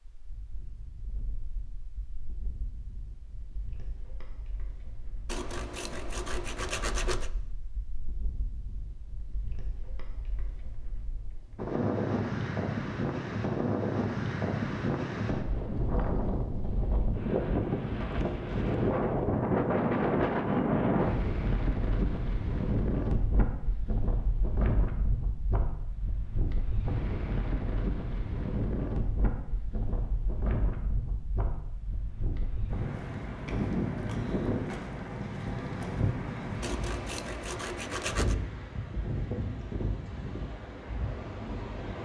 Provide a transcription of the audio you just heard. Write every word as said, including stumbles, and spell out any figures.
(no speech)